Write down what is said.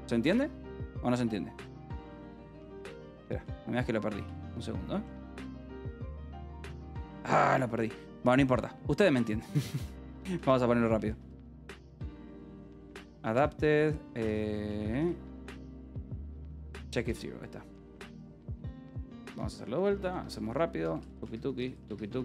¿Se entiende? ¿O no se entiende? Espera, no me digas que lo perdí. Un segundo, ¿eh? Ah, lo perdí. Bueno, no importa. Ustedes me entienden. Vamos a ponerlo rápido. Adapted. Check if zero. Ahí está. Vamos a hacerlo de vuelta. Hacemos rápido. Tuki tuki.